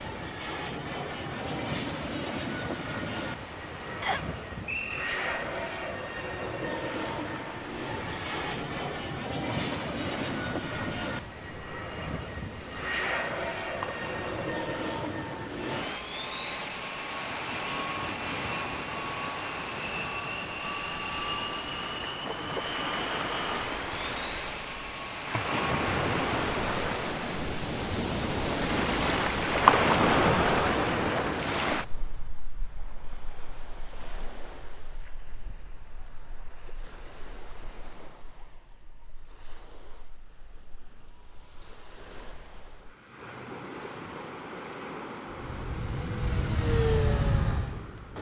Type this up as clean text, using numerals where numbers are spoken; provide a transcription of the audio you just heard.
(no speech)